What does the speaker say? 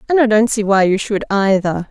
And I don't see why you should either.